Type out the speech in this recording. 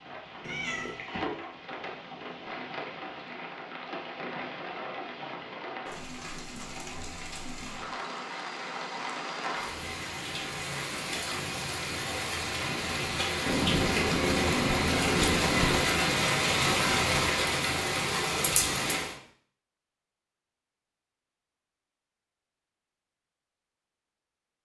(no speech)